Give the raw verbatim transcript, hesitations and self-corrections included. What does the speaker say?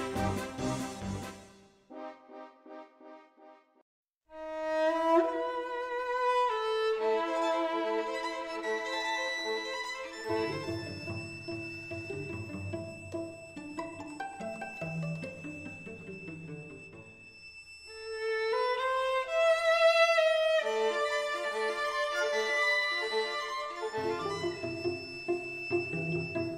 (no speech)